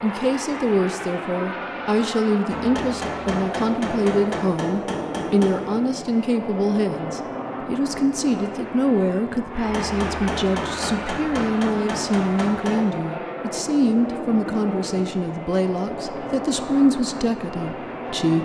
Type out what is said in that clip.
In case of the worst, therefore, I shall leave the interest of my contemplated home in your honest and capable hands. It was conceded that nowhere could the Palisades be judged superior in way of scenery and grandeur. It seemed, from the conversation of the Blaylocks, that the Springs was decadent, cheap,